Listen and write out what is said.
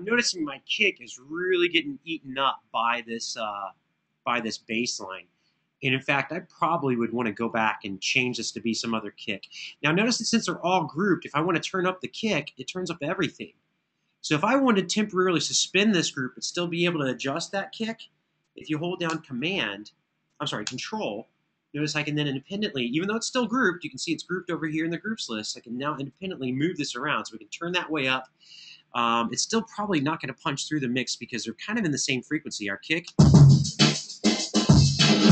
I'm noticing my kick is really getting eaten up by this baseline. And in fact, I probably would want to go back and change this to be some other kick. Now notice that since they're all grouped, if I want to turn up the kick, it turns up everything. So if I wanted to temporarily suspend this group but still be able to adjust that kick, if you hold down Control, notice I can then independently, even though it's still grouped, you can see it's grouped over here in the groups list, I can now independently move this around. So we can turn that way up. It's still probably not going to punch through the mix because they're kind of in the same frequency. Our kick